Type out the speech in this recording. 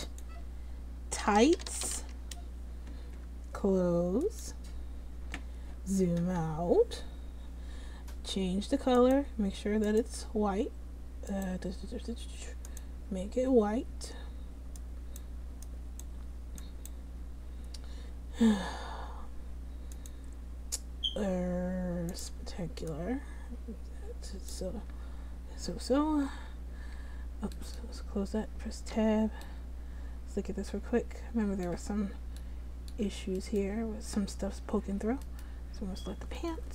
tights, close, zoom out, change the color, make sure that it's white, make it white, spectacular, so oops, let's close that, press tab. Let's look at this real quick. Remember, there were some issues here with some stuff's poking through, so let's let the pants